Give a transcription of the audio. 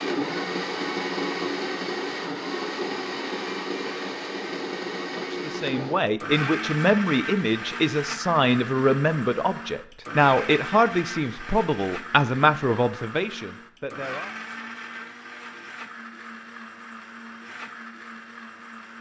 The same way in which a memory image is a sign of a remembered object. Now, it hardly seems probable, as a matter of observation, that there are